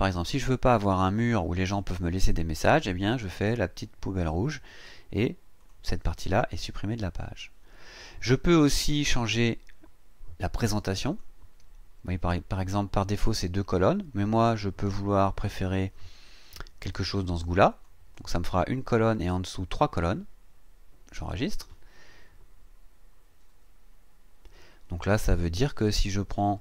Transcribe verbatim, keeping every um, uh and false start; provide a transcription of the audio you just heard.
Par exemple, si je veux pas avoir un mur où les gens peuvent me laisser des messages, eh bien je fais la petite poubelle rouge et cette partie-là est supprimée de la page. Je peux aussi changer la présentation. Vous voyez, par, par exemple, par défaut, c'est deux colonnes, mais moi, je peux vouloir préférer quelque chose dans ce goût-là. Donc ça me fera une colonne et en dessous trois colonnes. J'enregistre. Donc là, ça veut dire que si je prends